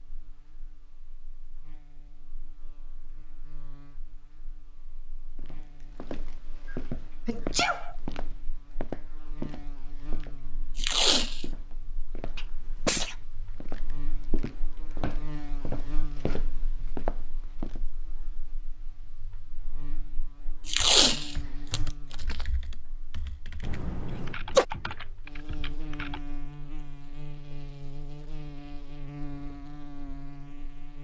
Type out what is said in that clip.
(no speech)